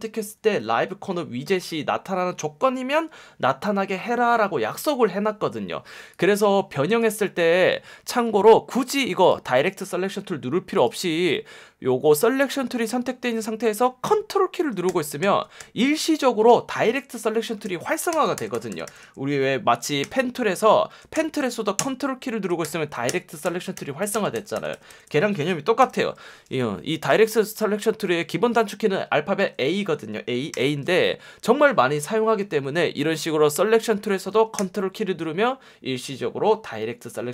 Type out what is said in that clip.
했을 때 라이브 코너 위젯이 나타나는 조건이면 나타나게 해라 라고 약속을 해놨거든요. 그래서 변형했을 때 참고로 굳이 이거 다이렉트 셀렉션 툴 누를 필요 없이 요거 셀렉션 툴이 선택되어 있는 상태에서 컨트롤 키를 누르고 있으면 일시적으로 다이렉트 셀렉션 툴이 활성화가 되거든요. 우리 왜 마치 펜툴에서도 컨트롤 키를 누르고 있으면 다이렉트 셀렉션 툴이 활성화됐잖아요. 걔랑 개념이 똑같아요. 이 다이렉트 셀렉션 툴의 기본 단축키는 알파벳 A거든요. A인데 정말 많이 사용하기 때문에 이런 식으로 셀렉션 툴에서도 컨트롤 키를 누르며 일시적으로 다이렉트 셀렉션